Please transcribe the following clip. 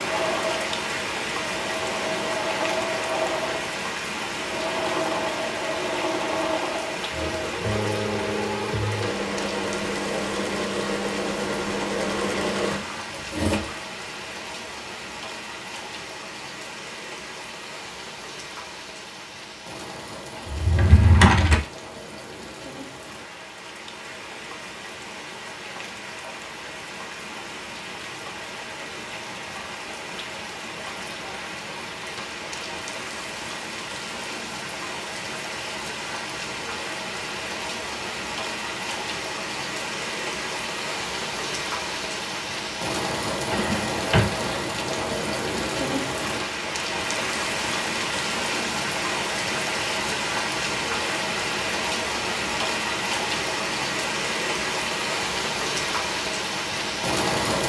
(no speech)